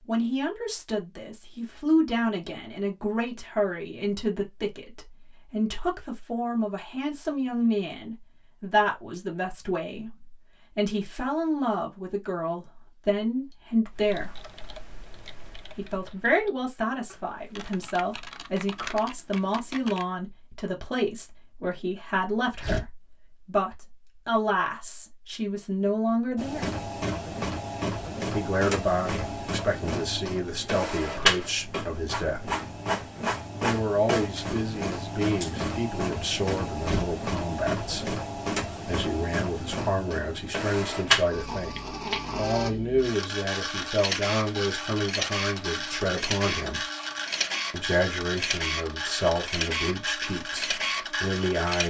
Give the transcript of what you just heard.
When he understood this he flew down again in a great hurry into the thicket, and took the form of a handsome young man; that was the best way, and he fell in love with the girl then and there. He felt very well satisfied with himself as he crossed the mossy lawn to the place where he had left her, but, alas! she was no longer there. He glared about, expecting to see the stealthy approach of his death. They were always busy as bees, deeply absorbed in their little combats. As he ran with his comrades, he strenuously tried to think. All he knew was that if he fell down, those coming behind would tread upon him. Exaggeration of itself in the bleached cheeks, weary eyes,